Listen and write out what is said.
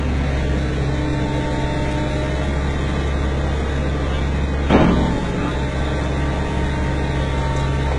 (no speech)